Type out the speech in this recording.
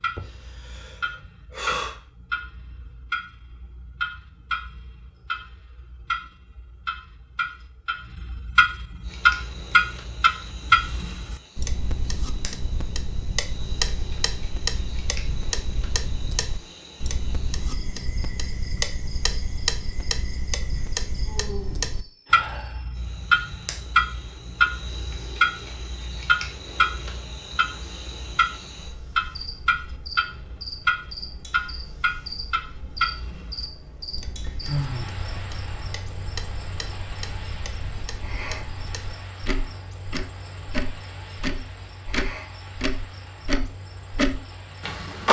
(no speech)